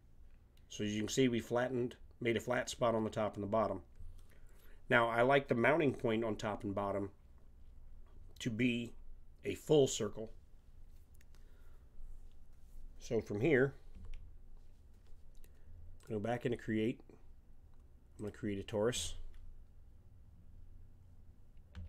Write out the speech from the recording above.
So as you can see, we made a flat spot on the top and the bottom. Now I like the mounting point on top and bottom to be a full circle. So from here, go back into Create. I'm going to create a torus.